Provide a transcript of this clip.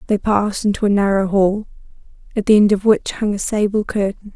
They passed into a narrow hall, at the end of which hung a sable curtain.